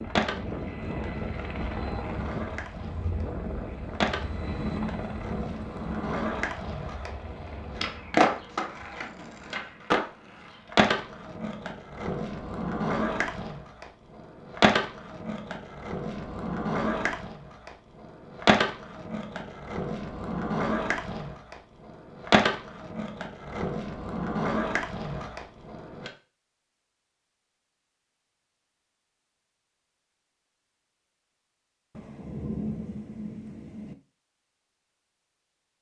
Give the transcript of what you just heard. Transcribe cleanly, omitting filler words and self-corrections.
(no speech)